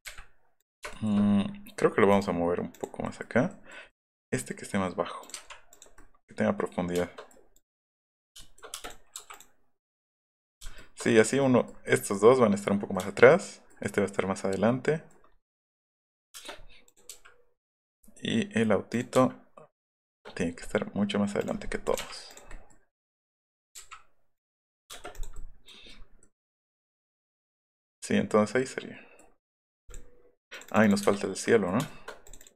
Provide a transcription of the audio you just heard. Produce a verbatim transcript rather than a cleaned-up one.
Mm, creo que lo vamos a mover un poco más acá. Este que esté más bajo, que tenga profundidad. Sí, así uno, estos dos van a estar un poco más atrás. Este va a estar más adelante. Y el autito tiene que estar mucho más adelante que todos. Sí, entonces ahí sería. Ah, y nos falta el cielo, ¿no?